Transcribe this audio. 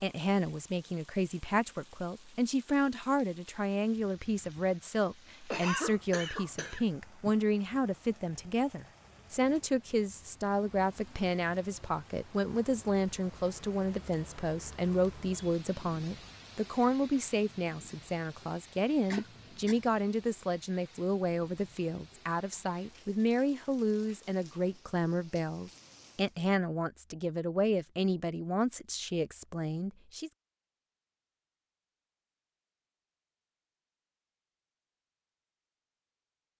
Aunt Hannah was making a crazy patchwork quilt, and she frowned hard at a triangular piece of red silk and circular piece of pink, wondering how to fit them together. Santa took his stylographic pen out of his pocket, went with his lantern close to one of the fence posts, and wrote these words upon it. "The corn will be safe now," said Santa Claus. "Get in." Jimmy got into the sledge and they flew away over the fields, out of sight, with merry halloos and a great clamor of bells. "Aunt Hannah wants to give it away if anybody wants it," she explained. "She's